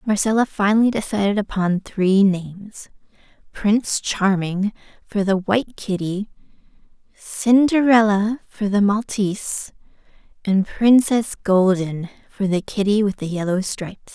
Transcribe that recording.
Marcella finally decided upon 3 names: Prince Charming for the white kitty, Cinderella for the Maltese, and Princess Golden for the kitty with the yellow stripes.